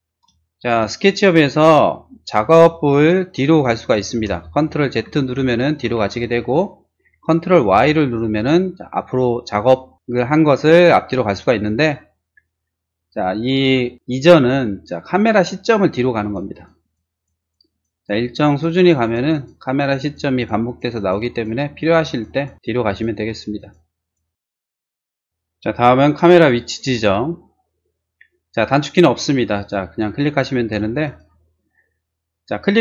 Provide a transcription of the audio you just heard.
자, 스케치업에서 작업을 뒤로 갈 수가 있습니다. 컨트롤 Z 누르면은 뒤로 가시게 되고, 컨트롤 Y를 누르면은 앞으로 작업을 한 것을 앞뒤로 갈 수가 있는데, 자, 이 이전은 카메라 시점을 뒤로 가는 겁니다. 자, 일정 수준이 가면은 카메라 시점이 반복돼서 나오기 때문에 필요하실 때 뒤로 가시면 되겠습니다. 자, 다음은 카메라 위치 지정. 자, 단축키는 없습니다. 자, 그냥 클릭하시면 되는데, 자,